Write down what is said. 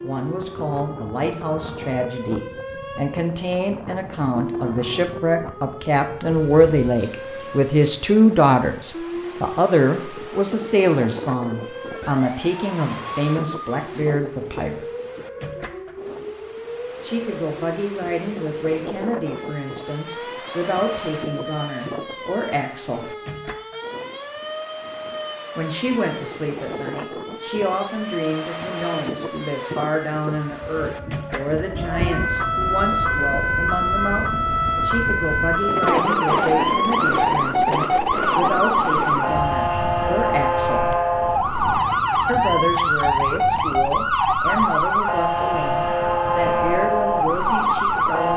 One was called The Lighthouse Tragedy and contained an account of the shipwreck of Captain Worthylake with his 2 daughters. The other was a sailor's song on the taking of the famous Blackbeard the pirate. She could go buggy riding with Ray Kennedy, for instance, without taking gunner or axle. When she went to sleep at night, she often dreamed of the gnomes who lived far down in the earth, or the giants who once dwelt among the mountains. She could go buggy riding with Ray Kennedy, for instance, without taking gunner or axle. Her brothers were away at school, and Mother was left alone. That dear little rosy-cheeked fellow